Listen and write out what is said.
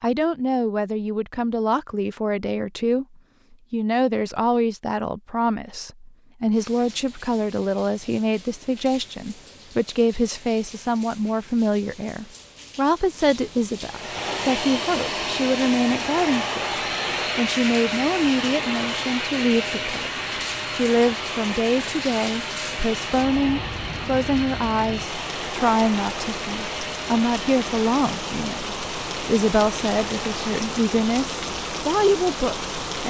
I don't know whether you would come to Lockleigh for a day or two. You know there's always that old promise." And his lordship coloured a little as he made this suggestion, which gave his face a somewhat more familiar air. Ralph had said to Isabel that he hoped she would remain at Gardencourt, and she made no immediate motion to leave the place. She lived from day to day, postponing, closing her eyes, trying not to think. "I'm not here for long, you know," Isabel said with a certain eagerness. "Valuable book!